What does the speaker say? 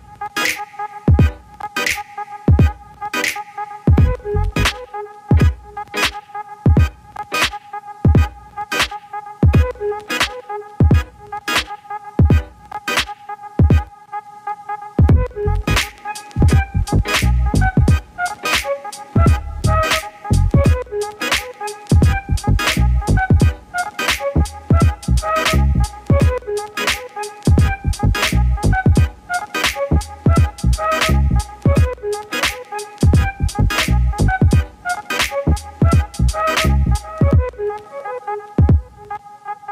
(no speech)